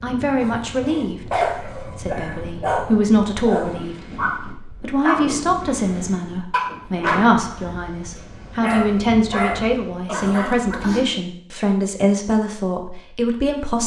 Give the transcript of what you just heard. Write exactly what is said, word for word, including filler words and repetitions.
I'm very much relieved, said Beverly, who was not at all relieved. But why have you stopped us in this manner? May I ask, Your Highness, how do you intend to reach Edelweiss in your present condition? Friend as Isabella thought, it would be impossible